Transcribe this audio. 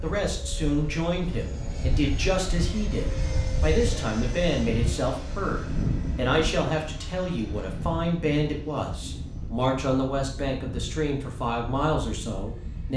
The rest soon joined him and did just as he did. By this time the band made itself heard, and I shall have to tell you what a fine band it was. March on the west bank of the stream for 5 miles or so,